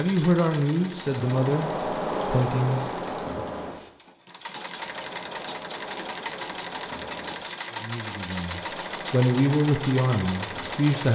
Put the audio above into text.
"Have you heard our news?" said the mother, pointing. When we were with the army, we used to